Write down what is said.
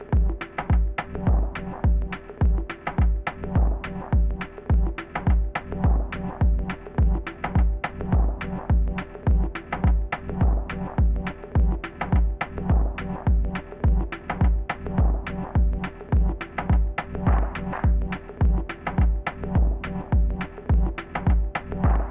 (no speech)